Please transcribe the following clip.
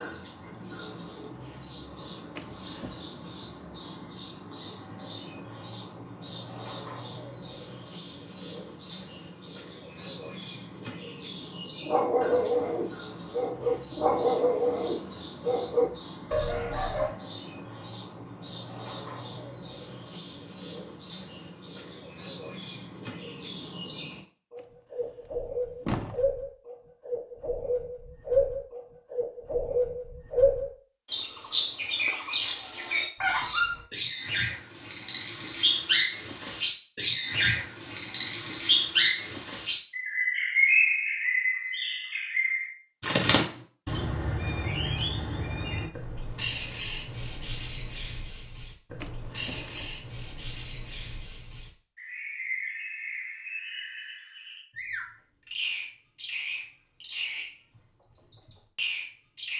(no speech)